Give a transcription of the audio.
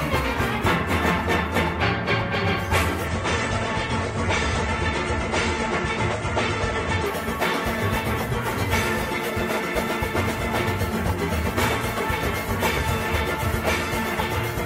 (no speech)